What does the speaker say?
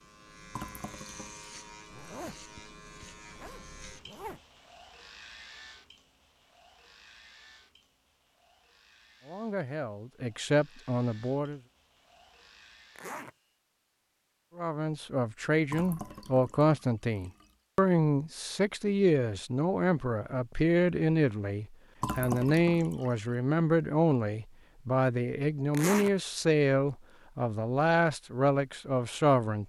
Longer held except on the borders province of Trajan or Constantine. During 60 years, no emperor appeared in Italy, and the name was remembered only by the ignominious sale of the last relics of sovereignty.